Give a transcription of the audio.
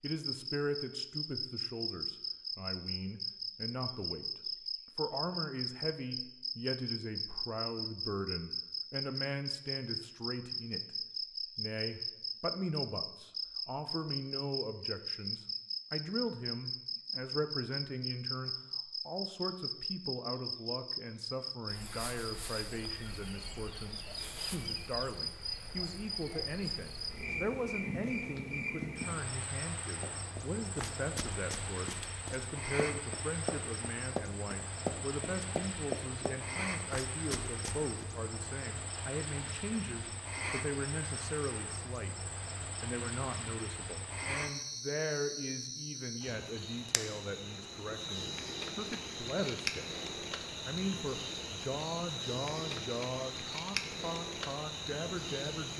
It is the spirit that stoopeth the shoulders, I ween, and not the weight. For armor is heavy, yet it is a proud burden, and a man standeth straight in it. Nay, but me no buts, offer me no objections. I drilled him, as representing in turn all sorts of people out of luck and suffering, dire privations and misfortunes. He was a darling. He was equal to anything. There wasn't anything he couldn't turn his hand to. What is the best of that sort, as compared with the friendship of man and wife, or the best impulses and highest ideals of both are the same? I had made changes, but they were necessarily slight, and they were not noticeable. And there is even yet a detail that needs correcting. Perfect leather stick. I mean, for jaw, talk, jabber,